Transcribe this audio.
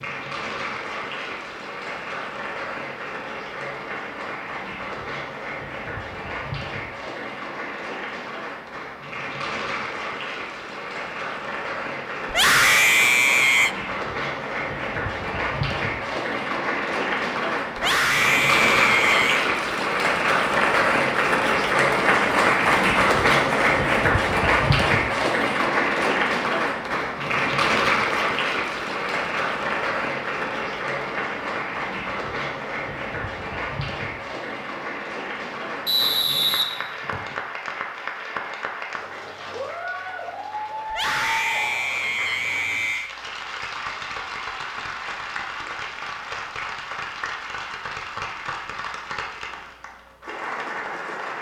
(no speech)